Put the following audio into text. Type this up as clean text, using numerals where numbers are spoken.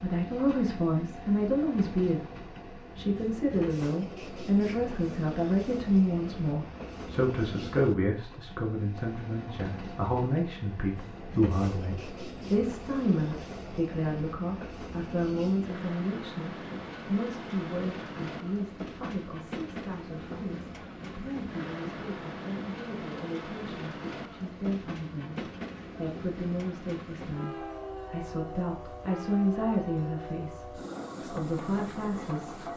But I don't know his voice, and I don't know his beard." She considered a little, and addressed herself directly to me once more. "So does a Scobius discovered in Central Asia, a whole nation of people who hibernate." "This diamond," declared Lecoq, after a moment's examination, "must be worth at least 5,000 or 6,000 francs. Apparently the mistake was very durable and attention she's very fond of him." There could be no mistake this time. I saw doubt, I saw anxiety in her face. Of the 5 glasses,